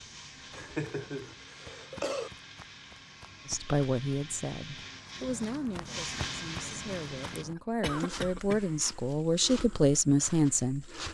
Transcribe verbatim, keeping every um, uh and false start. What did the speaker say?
By what he had said. It was now near Christmas, and Missus Harewood was inquiring for a boarding school where she could place Miss Hanson.